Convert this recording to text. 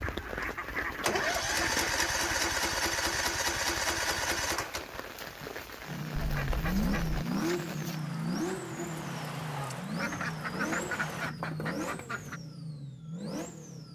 (no speech)